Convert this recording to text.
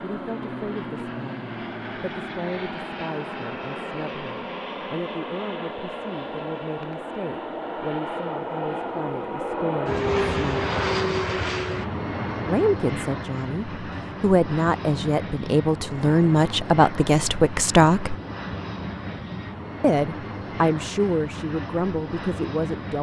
but he felt afraid of the squire, that the squire would despise him and snub him, and that the earl would perceive that he had made a mistake when he saw how his client was scorned and snubbed. "Lamkins," said Johnny, who had not as yet been able to learn much about the Guestwick stock. "I'm sure she would grumble because it wasn't